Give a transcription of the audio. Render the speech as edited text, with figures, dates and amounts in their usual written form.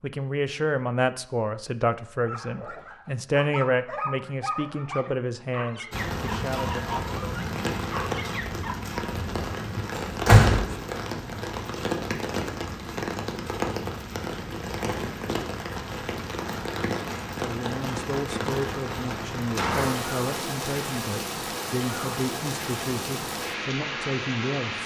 We can reassure him on that score, said Dr. Ferguson, and standing erect, making a speaking trumpet of his hands, he shouted being publicly instituted for not taking the oath.